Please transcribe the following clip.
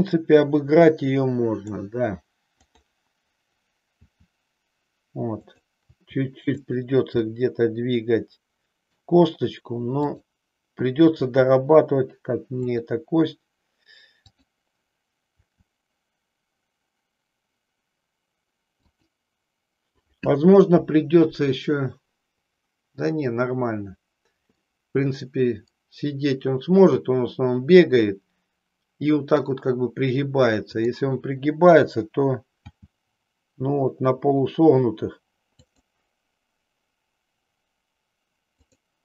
принципе, обыграть ее можно, да. Вот. Чуть-чуть придется где-то двигать косточку, но придется дорабатывать, как мне эта кость. Возможно, придется еще... Да не, нормально. В принципе, сидеть он сможет, он в основном бегает. И вот так вот как бы пригибается. Если он пригибается, то ну вот на полусогнутых